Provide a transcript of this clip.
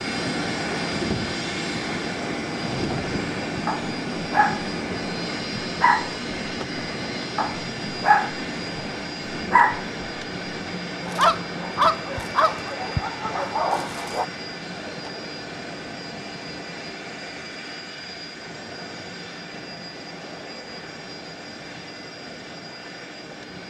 (no speech)